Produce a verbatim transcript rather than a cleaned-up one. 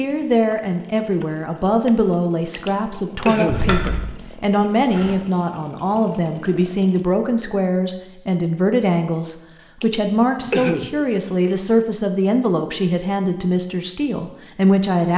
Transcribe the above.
Here, there, and everywhere, above and below, lay scraps of torn-up paper, and on many, if not on all of them, could be seen the broken squares and inverted angles which had marked so curiously the surface of the envelope she had handed to Mister Steele, and which I had